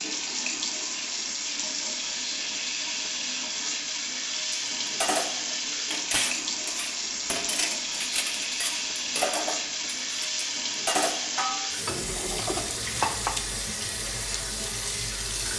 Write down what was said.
(no speech)